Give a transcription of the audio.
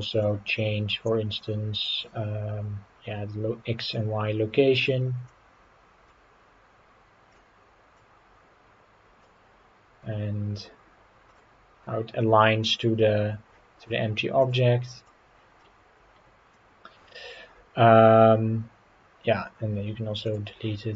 also change, for instance, the X and Y location. And how it aligns to the empty object. And then you can also delete it.